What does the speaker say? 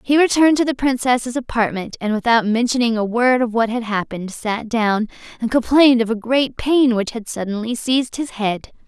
He returned to the princess's apartment and, without mentioning a word of what had happened, sat down and complained of a great pain which had suddenly seized his head.